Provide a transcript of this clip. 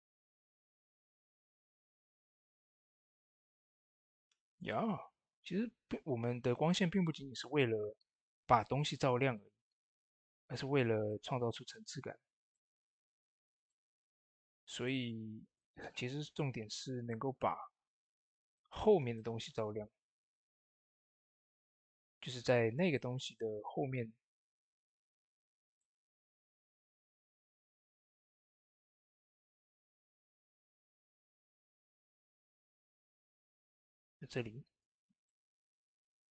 呀，其实我们的光线并不仅仅是为了把东西照亮而已，而是为了创造出层次感。所以其实重点是能够把后面的东西照亮，就是在那个东西的后面。这里